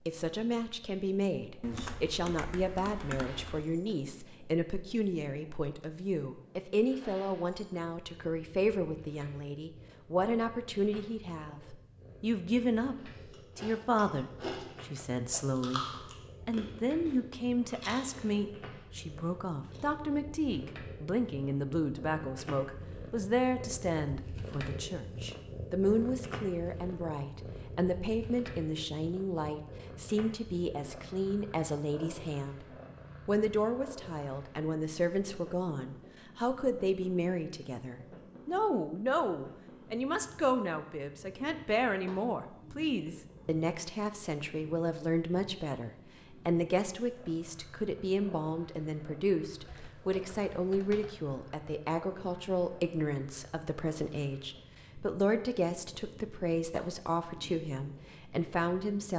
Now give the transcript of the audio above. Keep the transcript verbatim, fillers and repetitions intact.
If such a match can be made, it shall not be a bad marriage for your niece in a pecuniary point of view. If any fellow wanted now to curry favor with the young lady, what an opportunity he'd have. You've given up to your father, she said slowly. And then you came to ask me... She broke off. Doctor McTeague, blinking in the blue tobacco smoke, was there to stand for the church. The moon was clear and bright, and the pavement in the shining light seemed to be as clean as a lady's hand. When the door was tiled and when the servants were gone, how could they be married together? No, no. And you must go now, Bibbs. I can't bear any more. Please. The next half-century will have learned much better, and the Guestwick beast, could it be embalmed and then produced, would excite only ridicule at the agricultural ignorance of the present age. But Lord De Guest took the praise that was offered to him, and found himself